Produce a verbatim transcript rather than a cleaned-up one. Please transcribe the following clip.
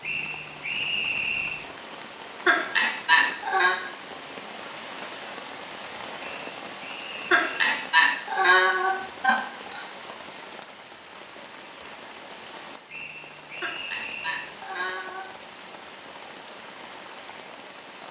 (no speech)